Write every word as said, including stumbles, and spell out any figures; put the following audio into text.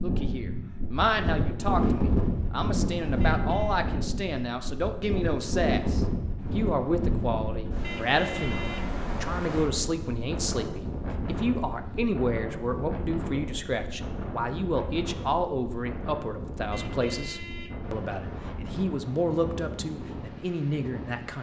Looky here. Mind how you talk to me. I'm a standing about all I can stand now, so don't give me no sass. You are with the quality. We're at a funeral. Trying to go to sleep when you ain't sleepy. If you are anywheres where it won't do for you to scratch, why you will itch all over it upward of a thousand places. About it. And he was more looked up to than any nigger in that country.